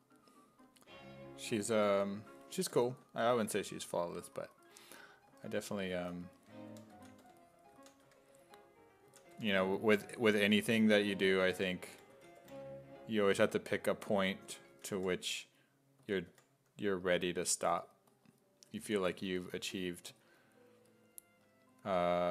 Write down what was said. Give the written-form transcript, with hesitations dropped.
She's cool. I wouldn't say she's flawless, but I definitely you know, with anything that you do, I think you always have to pick a point to which you're ready to stop. You feel like you've achieved